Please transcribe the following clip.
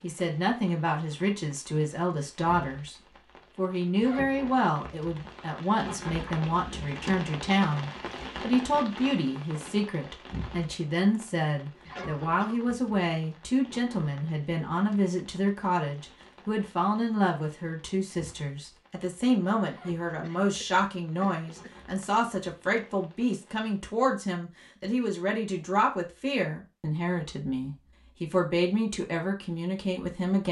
He said nothing about his riches to his eldest daughters, for he knew very well it would at once make them want to return to town. But he told Beauty his secret, and she then said that while he was away, 2 gentlemen had been on a visit to their cottage who had fallen in love with her 2 sisters. At the same moment he heard a most shocking noise, and saw such a frightful beast coming towards him that he was ready to drop with fear. Inherited me. He forbade me to ever communicate with him again.